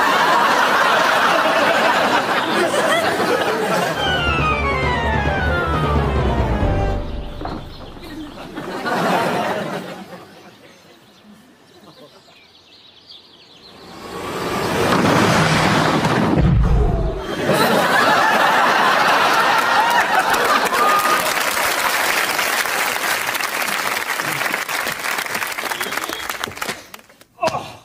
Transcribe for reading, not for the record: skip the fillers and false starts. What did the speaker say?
(no speech)